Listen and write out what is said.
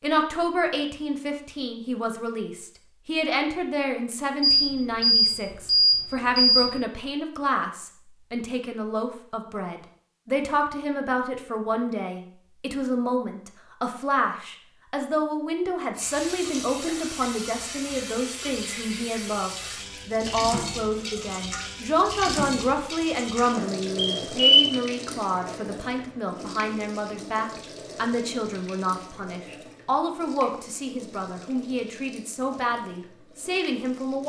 In October 1815, he was released. He had entered there in 1796 for having broken a pane of glass and taken a loaf of bread. They talked to him about it for one day. It was a moment, a flash, as though a window had suddenly been opened upon the destiny of those things whom he had loved. Then all closed again. Jean Valjean gruffly and grumblingly paid Marie Claude for the pint of milk behind their mother's back, and the children were not punished. Oliver woke to see his brother, whom he had treated so badly, saving him from a